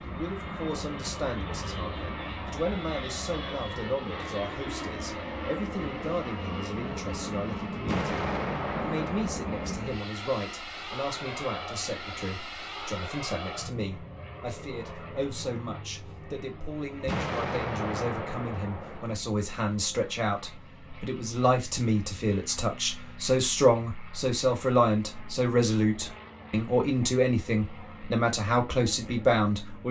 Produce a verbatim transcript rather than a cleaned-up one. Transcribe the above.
Will of course understand, Missus Harker, that when a man is so loved and honoured as our host is, everything regarding him is of interest in our little community. He made me sit next to him on his right, and asked me to act as secretary. Jonathan sat next to me. I feared, oh so much, that the appalling nature of our danger was overcoming him when I saw his hand stretch out. But it was life to me to feel its touch, so strong, so self-reliant, so resolute, or into anything, no matter how close it be bound, or